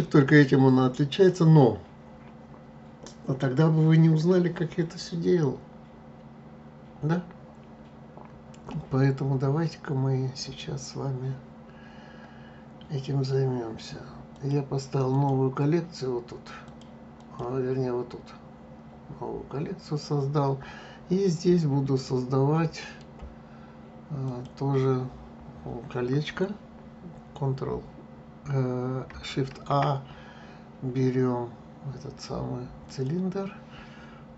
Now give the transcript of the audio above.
Только этим она отличается, но а тогда бы вы не узнали, как я это все делал. Да? Поэтому давайте-ка мы сейчас с вами этим займемся. Я поставил новую коллекцию вот тут. Вернее, вот тут. Новую коллекцию создал. И здесь буду создавать тоже колечко. Ctrl-Shift-A. Берем этот самый цилиндр.